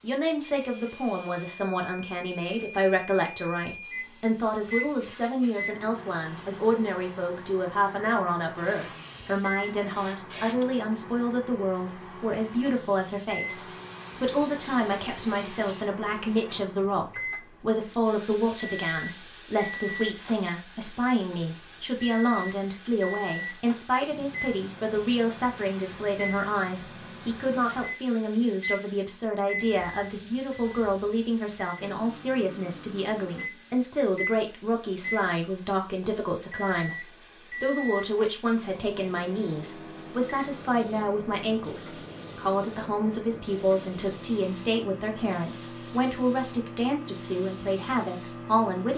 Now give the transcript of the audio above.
Your namesake of the poem was a somewhat uncanny maid, if I recollect aright, and thought as little of 7 years in Elfland as ordinary folk do of half an hour on upper earth. Her mind and heart, utterly unspoiled of the world, were as beautiful as her face. But all the time I kept myself in a black niche of the rock, where the fall of the water began, lest the sweet singer, espying me, should be alarmed and flee away. In spite of his pity for the real suffering displayed in her eyes, he could not help feeling amused over the absurd idea of this beautiful girl believing herself in all seriousness to be ugly. And still the great rocky slide was dark and difficult to climb, though the water which once had taken my knees was satisfied now with my ankles. Called at the homes of his pupils and took tea in state with their parents, went to a rustic dance or two and played havoc, all unwittingly